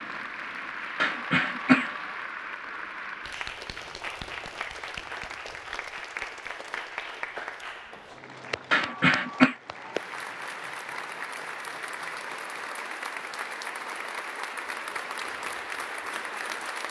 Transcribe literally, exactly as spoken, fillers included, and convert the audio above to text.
(no speech)